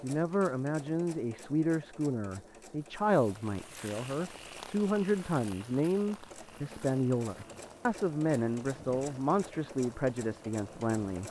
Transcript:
You never imagined a sweeter schooner. A child might sail her. 200 tons. Name Hispaniola. Class of men in Bristol monstrously prejudiced against Blandly.